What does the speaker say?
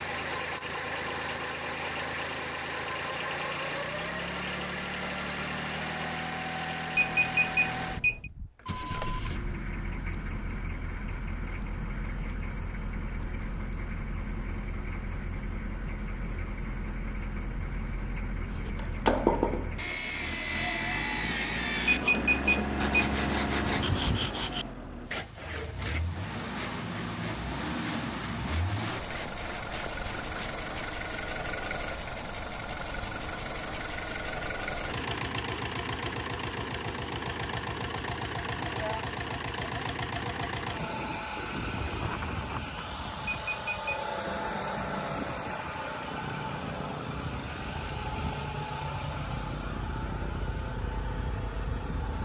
(no speech)